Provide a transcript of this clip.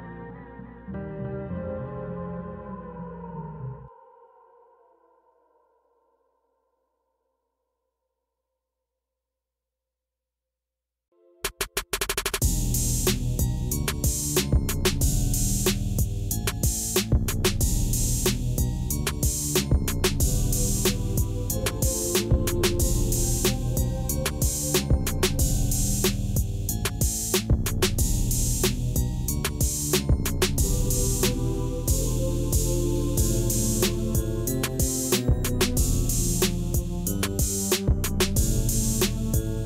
(no speech)